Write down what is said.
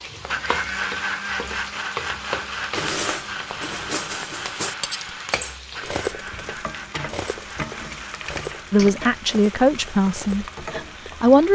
There was actually a coach passing. I wonder